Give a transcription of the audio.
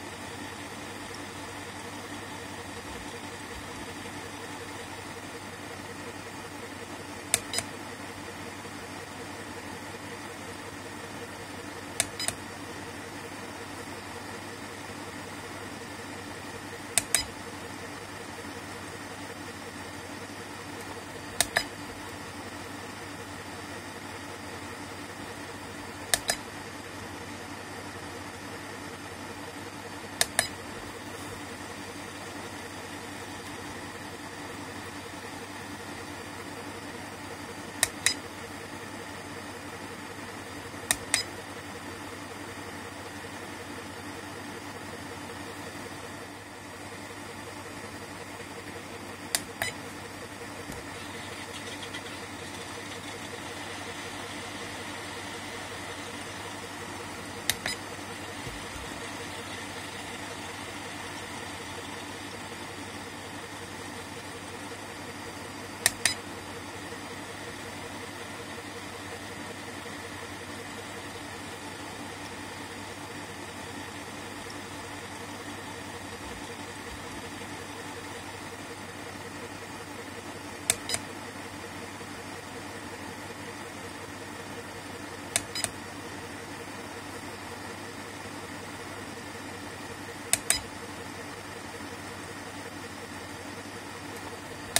(no speech)